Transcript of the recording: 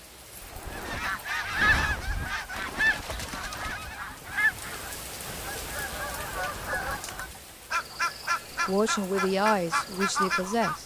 Watching with the eyes which they possess.